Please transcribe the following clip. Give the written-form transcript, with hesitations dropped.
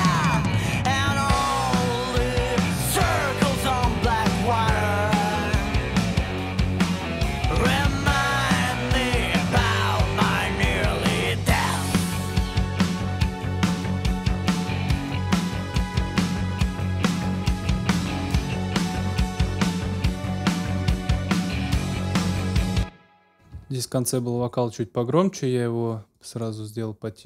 and only circles on black wire remind me about my nearly death. Здесь в конце был вокал чуть погромче, я его сразу сделал потише.